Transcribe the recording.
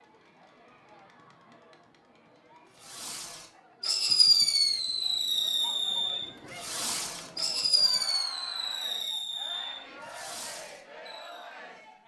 (no speech)